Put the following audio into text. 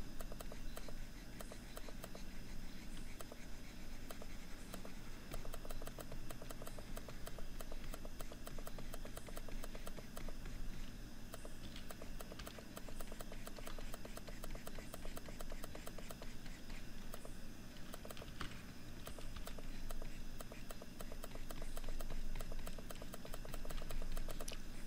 (no speech)